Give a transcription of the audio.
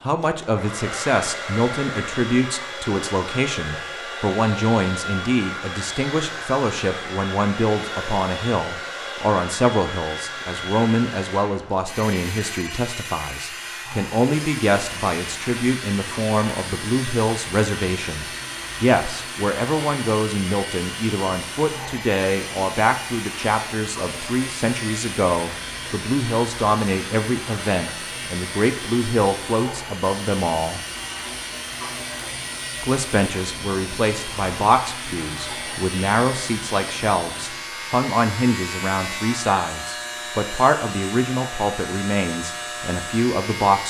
How much of its success Milton attributes to its location, for one joins indeed a distinguished fellowship when one builds upon a hill, or on several hills, as Roman as well as Bostonian history testifies, can only be guessed by its tribute in the form of the Blue Hills Reservation. Yes, wherever one goes in Milton, either on foot today or back through the chapters of 3 centuries ago, the Blue Hills dominate every event, and the great Blue Hill floats above them all. Bliss benches were replaced by box pews with narrow seats like shelves, hung on hinges around 3 sides, but part of the original pulpit remains, and a few of the box